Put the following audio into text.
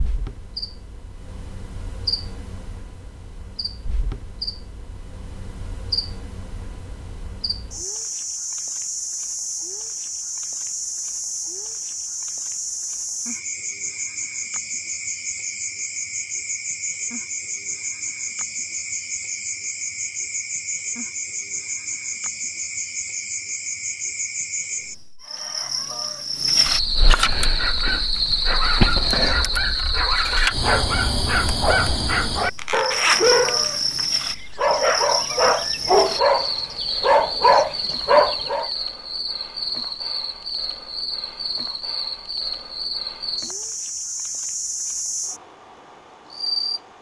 (no speech)